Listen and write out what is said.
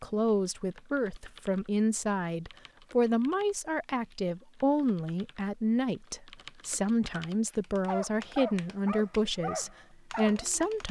closed with earth from inside, for the mice are active only at night. Sometimes the burrows are hidden under bushes, and sometimes